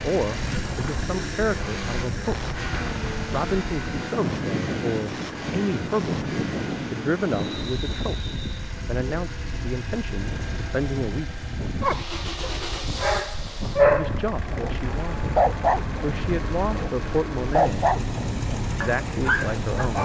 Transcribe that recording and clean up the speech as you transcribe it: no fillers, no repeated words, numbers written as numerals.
Or is it some character out of a book? Robinson Crusoe, or Amy Herbert, is driven up with a trope that announces the intention of spending a week. It was just what she wanted, for she had lost her portemonnaie, exactly like her own.